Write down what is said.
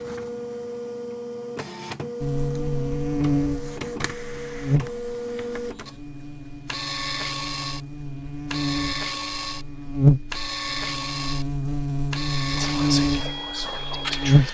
It's amazing.